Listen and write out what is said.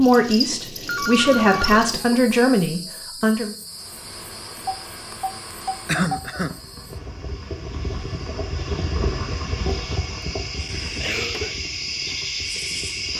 More east, we should have passed under Germany, under...